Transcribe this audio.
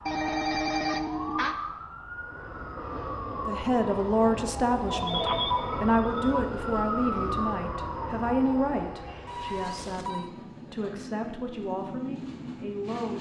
The head of a large establishment, and I will do it before I leave you tonight. Have I any right, she asked sadly, to accept what you offer me? A low